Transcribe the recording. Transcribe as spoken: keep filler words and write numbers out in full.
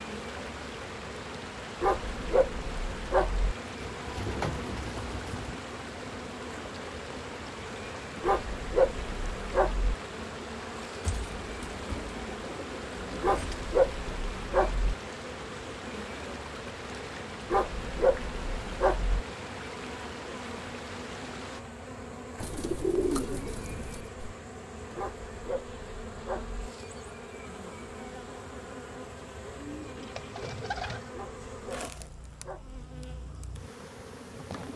(no speech)